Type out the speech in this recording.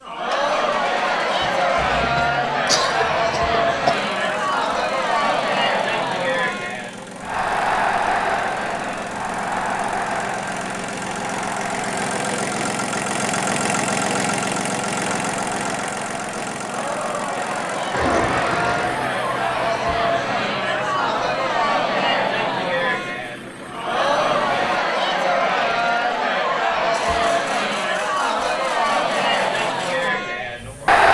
(no speech)